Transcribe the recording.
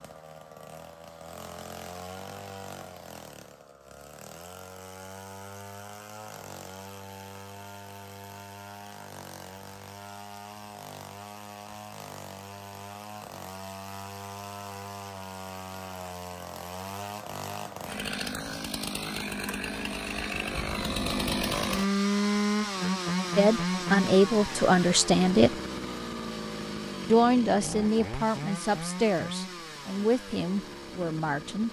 Unable to understand it, joined us in the apartments upstairs, and with him were Martin,